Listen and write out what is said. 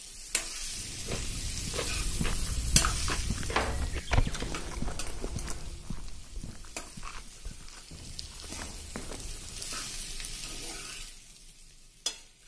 (no speech)